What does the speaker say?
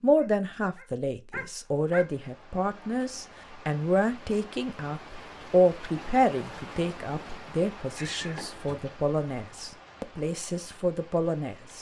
More than half the ladies already had partners and were taking up or preparing to take up their positions for the Polonaise, places for the Polonaise.